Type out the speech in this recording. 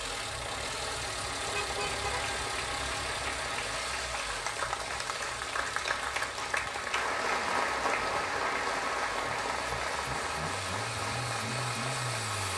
(no speech)